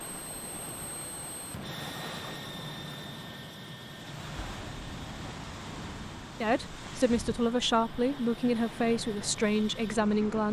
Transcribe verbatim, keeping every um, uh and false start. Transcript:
"Dead?" said Mister Tulliver sharply, looking in her face with a strange, examining glance.